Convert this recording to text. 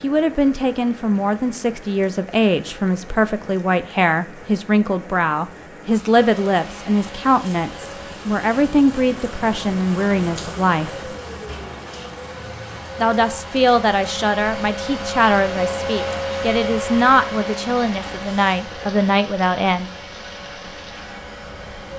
he would have been taken for more than 60 years of age from his perfectly white hair, his wrinkled brow, his livid lips, and his countenance, where everything breathed depression and weariness of life. Thou dost feel that I shudder, my teeth chatter as I speak, yet it is not with the chilliness of the night without end.